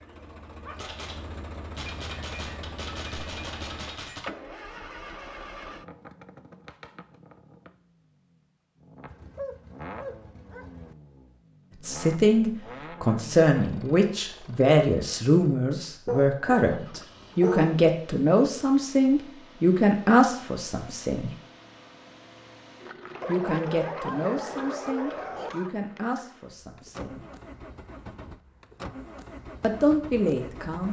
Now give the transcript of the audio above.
Sitting concerning which various rumors were current. You can get to know something, you can ask for something. You can get to know something, you can ask for something. But don't be late, calm.